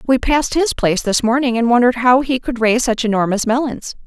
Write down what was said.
We passed his place this morning and wondered how he could raise such enormous melons.